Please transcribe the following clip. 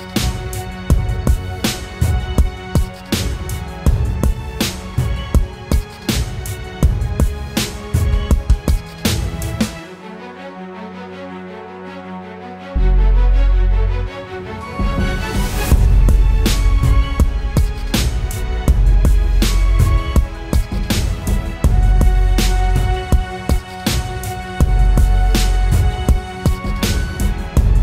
(no speech)